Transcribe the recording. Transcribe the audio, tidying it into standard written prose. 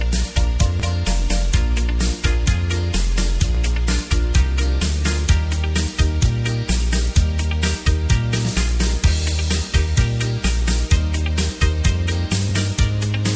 (no speech)